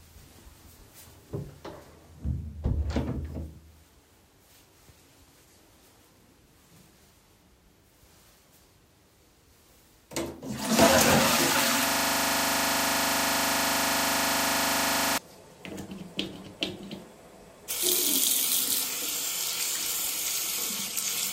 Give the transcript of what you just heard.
(no speech)